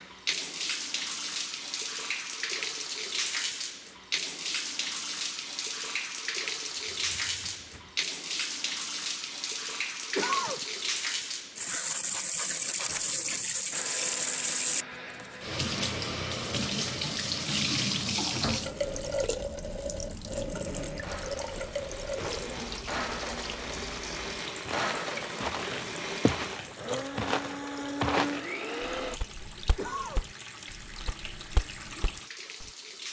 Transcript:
(no speech)